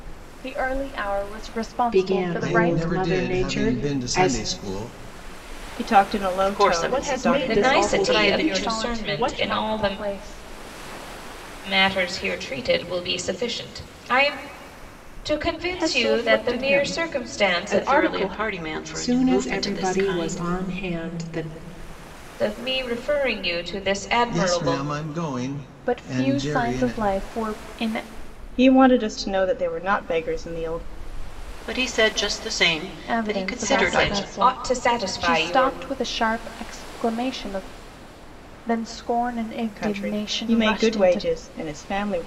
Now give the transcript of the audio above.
The early hour was responsible for the rise of Mother Nature. Been to Sunday school. He talked in a low tone. What has made the nicety of your discernment in all the matters here treated will be sufficient. I am to convince you that the mere circumstance of early Hardyman for soon as everybody was on hand, of me referring you to this admirable. Yes, ma'am, I'm going. But few signs of life were in it. He wanted us to know that they were not beggars in the old. But he said just the same that he considered it ought to satisfy you. She stopped with a sharp exclamation of then scorn and indignation. He made good wages, and his family